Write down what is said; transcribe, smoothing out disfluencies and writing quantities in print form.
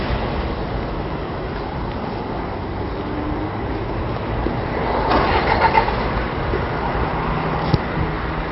(no speech)